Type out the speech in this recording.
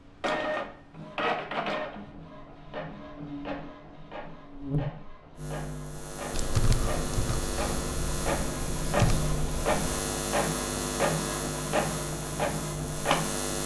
(no speech)